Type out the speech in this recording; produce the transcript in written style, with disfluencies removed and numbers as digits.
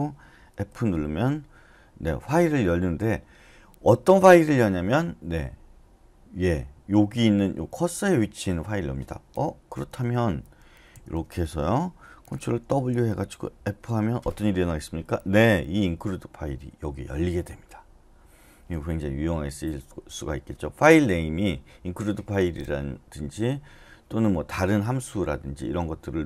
F 누르면 네, 파일을 열리는데 어떤 파일을 여냐면 네, 예, 여기 있는 요 커서에 위치해 있는 파일을 엽니다. 그렇다면 이렇게 해서요. 컨트롤 W 해가지고 F 하면 어떤 일이 일어나겠습니까? 네, 이 인클루드 파일이 여기 열리게 됩니다. 이거 굉장히 유용하게 쓰일 수가 있겠죠. 파일 네임이 인클루드 파일이라든지 또는 뭐 다른 함수라든지 이런 것들을